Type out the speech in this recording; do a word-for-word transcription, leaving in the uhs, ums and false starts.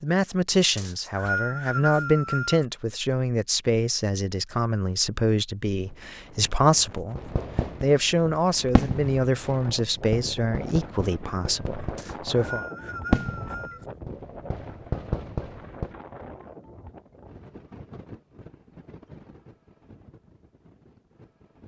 The mathematicians, however, have not been content with showing that space, as it is commonly supposed to be, is possible. They have shown also that many other forms of space are equally possible, so far.